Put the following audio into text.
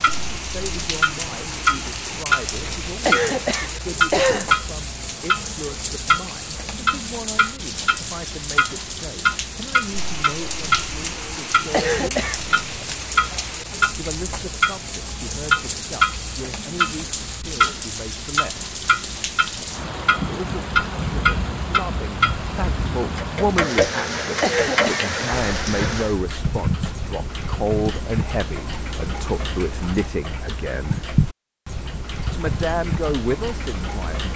Say with your mind to describe it, it almost distributes some influence of mine. This is what I mean. If I can make it plain, can I use nature, fruits, experiences? Give a list of subjects you heard discussed during any recent period you may select. Delicious, passionate, loving, thankful, womanly handshake. The hand made no response, dropped cold and heavy, and took to its knitting again. Does Madame go with us? Inquired